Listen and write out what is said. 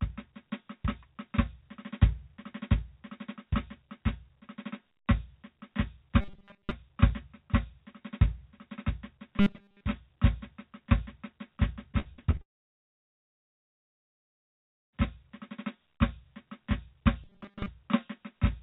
(no speech)